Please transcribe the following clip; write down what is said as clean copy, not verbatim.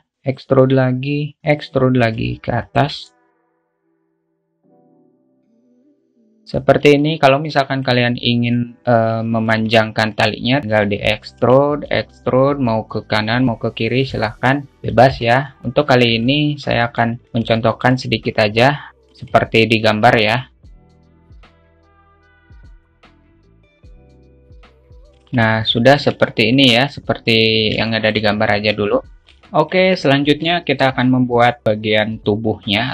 extrude lagi ke atas. Seperti ini. Kalau misalkan kalian ingin memanjangkan talinya, tinggal di extrude, mau ke kanan mau ke kiri silahkan, bebas ya. Untuk kali ini saya akan mencontohkan sedikit aja seperti di gambar ya. Nah, sudah seperti ini ya, seperti yang ada di gambar aja dulu. Oke, selanjutnya kita akan membuat bagian tubuhnya